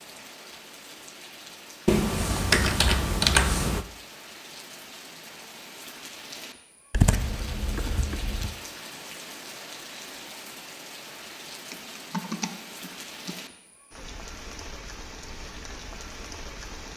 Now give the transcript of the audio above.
(no speech)